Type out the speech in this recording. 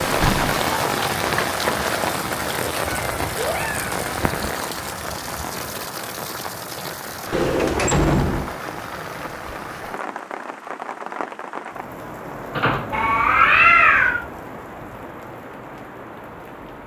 (no speech)